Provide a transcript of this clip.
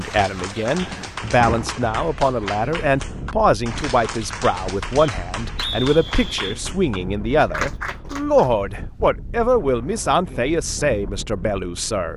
at him again, balanced now upon a ladder and pausing to wipe his brow with one hand and with a picture swinging in the other. "Lord, whatever will Miss Anthea say, Mr. Bellew, sir?"